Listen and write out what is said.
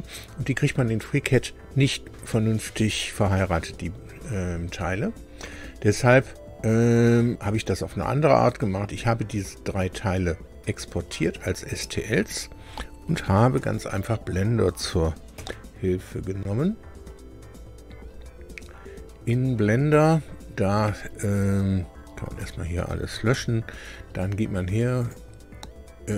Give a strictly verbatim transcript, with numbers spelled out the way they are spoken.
Und die kriegt man in FreeCAD nicht vernünftig verheiratet, die äh, Teile. Deshalb äh, habe ich das auf eine andere Art gemacht. Ich habe diese drei Teile exportiert als S T Ls und habe ganz einfach Blender zur Hilfe genommen. In Blender, da ähm, kann man erstmal hier alles löschen. Dann geht man her,